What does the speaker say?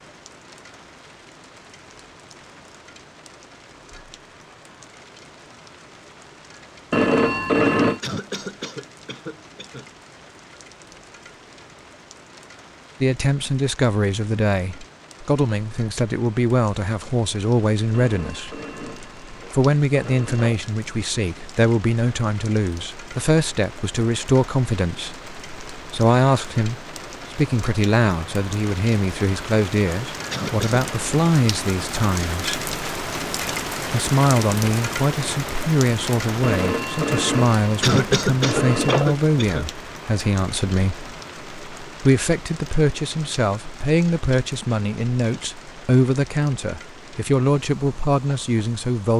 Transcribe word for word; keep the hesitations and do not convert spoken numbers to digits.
The attempts and discoveries of the day. Godalming thinks that it will be well to have horses always in readiness. For when we get the information which we seek, there will be no time to lose. The first step was to restore confidence. So I asked him, speaking pretty loud so that he would hear me through his closed ears, what about the flies these times? He smiled on me in quite a superior sort of way, such a smile as would have become the face of Malvolio, as he answered me. We effected the purchase himself, paying the purchase money in notes over the counter, if your lordship will pardon us using so vulgar